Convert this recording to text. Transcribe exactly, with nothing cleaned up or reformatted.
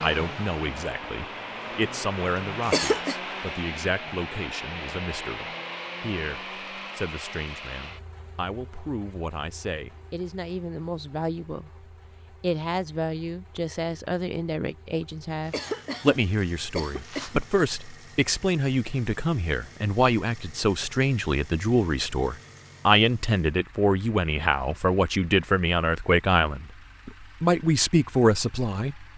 I don't know exactly. It's somewhere in the Rockies, but the exact location is a mystery. Here, said the strange man, I will prove what I say. It is not even the most valuable. It has value, just as other indirect agents have. Let me hear your story. But first, explain how you came to come here, and why you acted so strangely at the jewelry store. I intended it for you anyhow, for what you did for me on Earthquake Island. Might we speak for a supply?